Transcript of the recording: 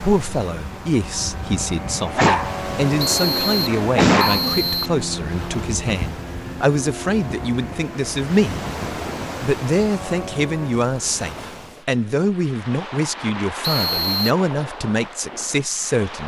"Poor fellow, yes," he said softly, and in so kindly a way that I crept closer and took his hand. "I was afraid that you would think this of me. But there, thank heaven, you are safe. And though we have not rescued your father, we know enough to make success certain.